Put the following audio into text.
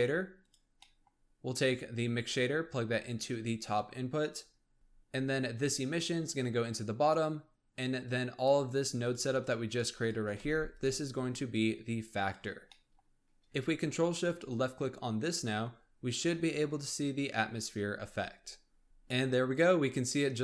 We'll take the mix shader, plug that into the top input, and then this emission is going to go into the bottom, and then all of this node setup that we just created right here, this is going to be the factor. If we Control Shift left click on this now, we should be able to see the atmosphere effect. And there we go, we can see it just